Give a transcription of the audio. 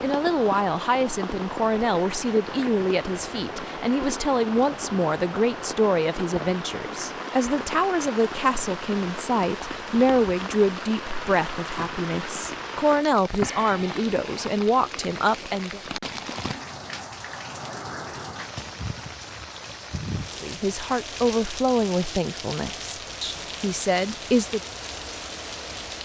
In a little while Hyacinth and Coronel were seated eagerly at his feet, and he was telling once more the great story of his adventures. As the towers of the castle came in sight, Merriwig drew a deep breath of happiness. Coronel put his arm in Udo's and walked him up and down. His heart overflowing with thankfulness. He said, "Is the